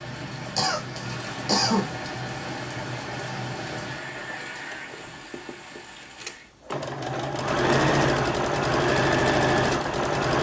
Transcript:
(no speech)